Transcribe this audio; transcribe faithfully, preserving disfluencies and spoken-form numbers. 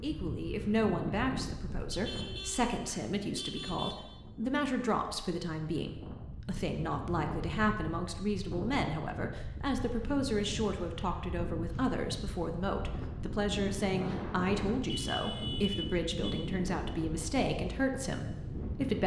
Equally, if no one backs the proposer, seconds him it used to be called, the matter drops for the time being. A thing not likely to happen amongst reasonable men, however, as the proposer is sure to have talked it over with others before the moat, the pleasure of saying, "I told you so," if the bridge building turns out to be a mistake and hurts him. If it